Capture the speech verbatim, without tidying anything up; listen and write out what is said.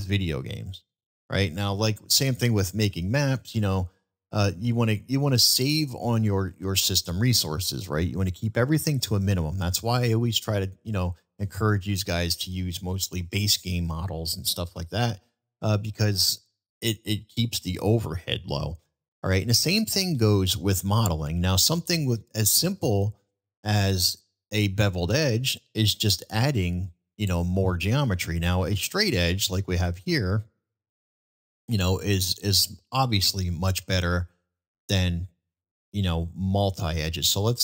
video games, right? Now, like same thing with making maps, you know, uh, you want to, you want to save on your, your system resources, right? You want to keep everything to a minimum. That's why I always try to, you know, encourage you guys to use mostly base game models and stuff like that, uh, because it, it keeps the overhead low. All right. And the same thing goes with modeling. Now, something with as simple as a beveled edge is just adding, you know, more geometry. Now, a straight edge like we have here, you know, is, is obviously much better than, you know, multi edges. So let's